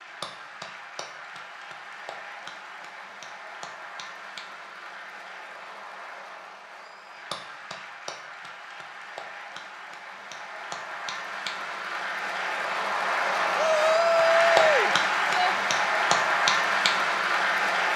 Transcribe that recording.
(no speech)